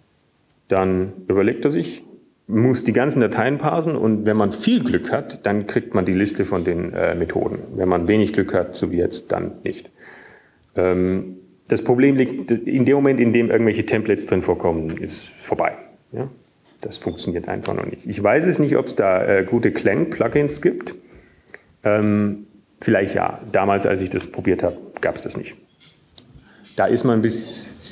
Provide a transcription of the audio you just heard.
Dann überlegt er sich, muss die ganzen Dateien parsen und wenn man viel Glück hat, dann kriegt man die Liste von den Methoden. Wenn man wenig Glück hat, so wie jetzt, dann nicht. Das Problem liegt in dem Moment, in dem irgendwelche Templates drin vorkommen, ist vorbei. Ja? Das funktioniert einfach noch nicht. Ich weiß es nicht, ob es da gute Clang-Plugins gibt. Vielleicht ja. Damals, als ich das probiert habe, gab es das nicht. Da ist man